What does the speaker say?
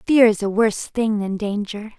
Fear is a worse thing than danger.